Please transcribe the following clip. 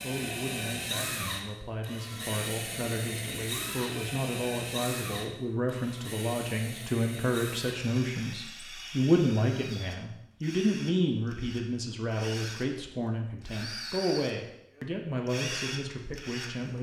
wouldn't make that man, replied Mrs. Bartle, rather hastily, for it was not at all advisable, with reference to the lodgings, to encourage such notions. You wouldn't like it, ma'am. You didn't mean, repeated Mrs. Rattle with great scorn and contempt. Go away. Forget my love, said Mr. Pickwick gently.